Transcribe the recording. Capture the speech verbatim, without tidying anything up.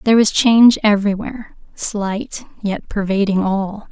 There was change everywhere, slight, yet pervading all.